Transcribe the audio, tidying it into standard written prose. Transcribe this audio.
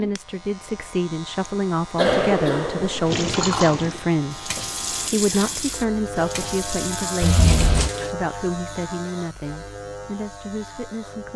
The minister did succeed in shuffling off altogether onto the shoulders of his elder friend. He would not concern himself with the appointment of ladies, about whom he said he knew nothing, and as to whose fitness and